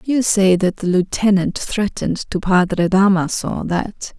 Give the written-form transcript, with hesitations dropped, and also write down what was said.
You say that the lieutenant threatened to Padre Damaso that